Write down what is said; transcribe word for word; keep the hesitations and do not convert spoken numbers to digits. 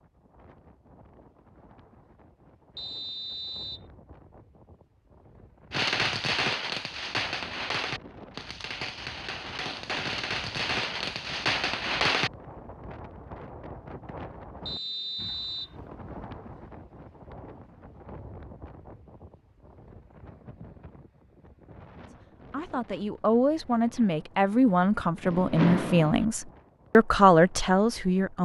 I thought that you always wanted to make everyone comfortable in your feelings. Your collar tells who your